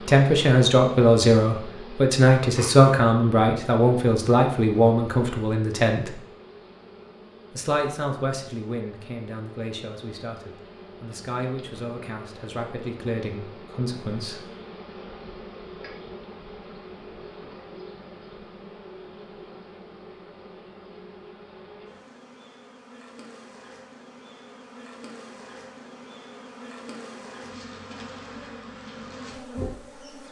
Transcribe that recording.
Temperature has dropped below zero, but tonight it is so calm and bright that one feels delightfully warm and comfortable in the tent. A slight southwesterly wind came down the glacier as we started, and the sky, which was overcast, has rapidly cleared in consequence.